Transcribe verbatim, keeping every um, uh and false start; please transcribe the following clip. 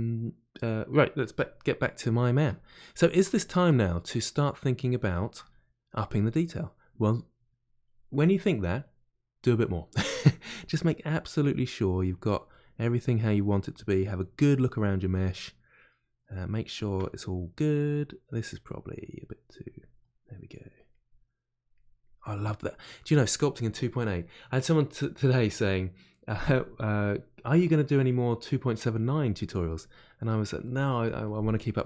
uh, right, let's be get back to my man. So is this time now to start thinking about upping the detail? Well, when you think that, do a bit more. Just make absolutely sure you've got everything how you want it to be. Have a good look around your mesh. Uh, make sure it's all good. This is probably a bit too... There we go. I love that. Do you know, sculpting in two point eight? I had someone t today saying, uh, uh, are you going to do any more two point seven nine tutorials? And I was like, no, I, I want to keep up